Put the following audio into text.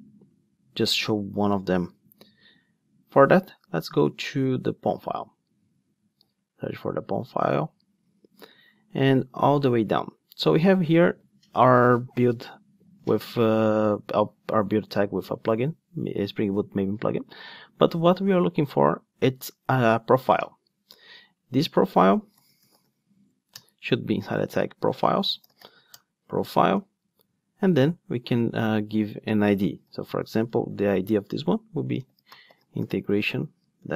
just show one of them. For that, let's go to the POM file. Search for the POM file and all the way down. So we have here our build with our build tag with a plugin, a Spring Boot Maven plugin. But what we are looking for, it's a profile. This profile should be inside the tag profiles, profile, and then we can give an ID. So for example, the ID of this one will be integration